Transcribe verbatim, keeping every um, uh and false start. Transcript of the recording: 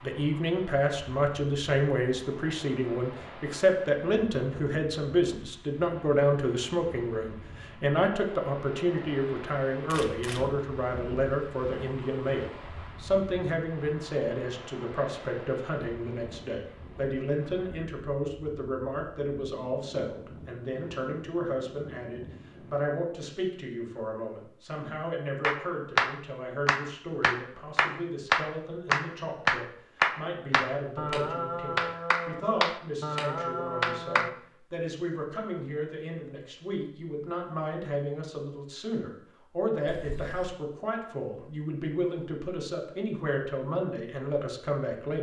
The evening passed much in the same way as the preceding one, except that Linton, who had some business, did not go down to the smoking room, and I took the opportunity of retiring early in order to write a letter for the Indian mail, something having been said as to the prospect of hunting the next day. Lady Linton interposed with the remark that it was all settled, and then, turning to her husband, added, "But I want to speak to you for a moment. Somehow it never occurred to me till I heard your story that possibly the skeleton in the chalk pit might be that of the Belgian king. We thought," Missus Hampshire went on to say, "that as we were coming here at the end of next week, you would not mind having us a little sooner, or that, if the house were quite full, you would be willing to put us up anywhere till Monday and let us come back later."